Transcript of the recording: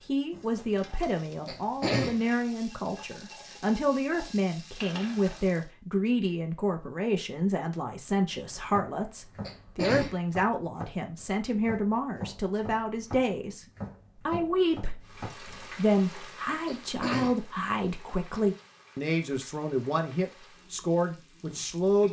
He was the epitome of all Venerian culture, until the Earthmen came with their greedy incorporations and licentious harlots. The Earthlings outlawed him, sent him here to Mars to live out his days. I weep. Then, hide, child, hide quickly. Grenades was thrown to one hip, scored, which slowed